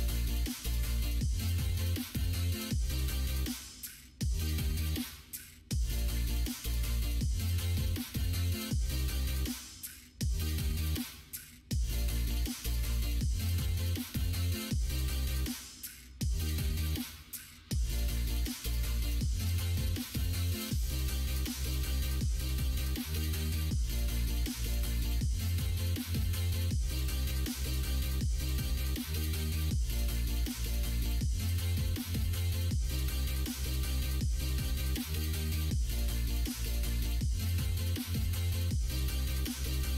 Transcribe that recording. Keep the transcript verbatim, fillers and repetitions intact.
(no speech)